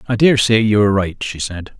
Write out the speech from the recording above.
"I dare say you are right," she said.